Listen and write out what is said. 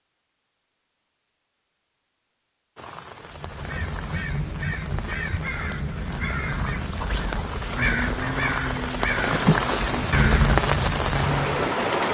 (no speech)